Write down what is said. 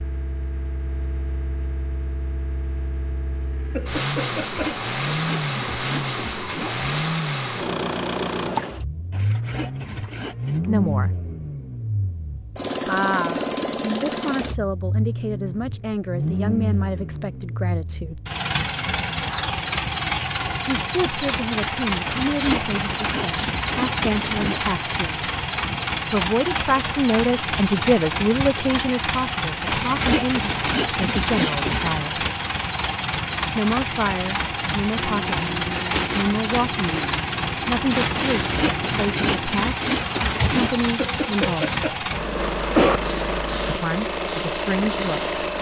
No more. Ah. In this monosyllable indicated as much anger as the young man might have expected gratitude. He still appeared to have attained the culminating phase of discussion, half bantering, half serious. To avoid attracting notice and to give as little occasion as possible for talk and injury was his general desire. No more fire, no more pocket knives, no more walking around, nothing but sleep at the places of task, company, and balls. The hunt, with a strange look,